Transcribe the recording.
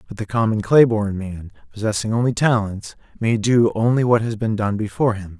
But the common clay-born man, possessing only talents, may do only what has been done before him,